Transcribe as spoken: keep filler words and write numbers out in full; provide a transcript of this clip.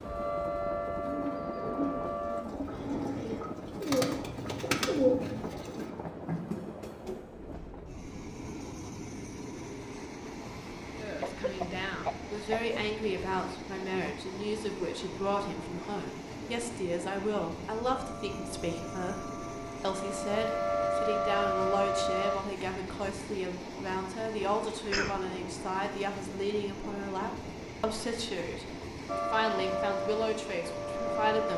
Very angry about my marriage, the news of which had brought him from home. Yes, dears, I will. I love to think and speak of her, Elsie said, sitting down in a low chair while he gathered closely around her, the older two one on each side, the others leaning upon her lap. Substitute finally found willow trees which provided them